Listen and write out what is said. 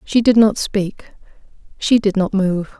She did not speak. She did not move.